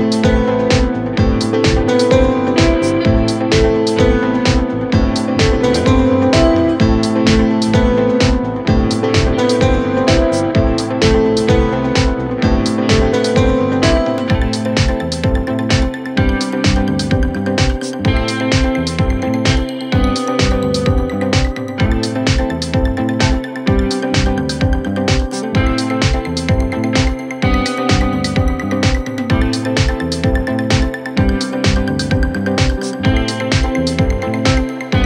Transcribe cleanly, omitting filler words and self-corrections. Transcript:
(no speech)